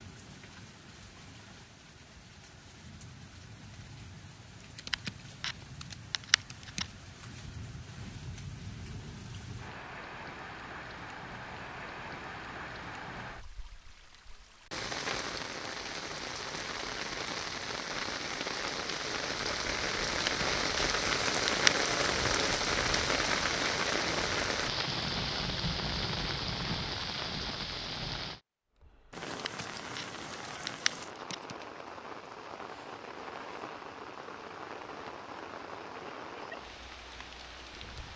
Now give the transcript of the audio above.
(no speech)